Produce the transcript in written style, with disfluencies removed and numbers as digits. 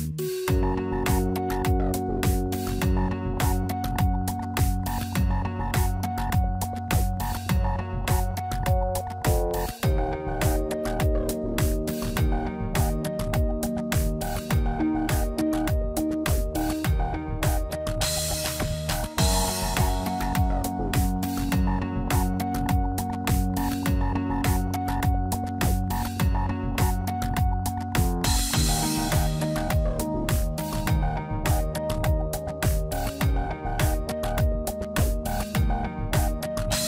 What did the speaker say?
(no speech)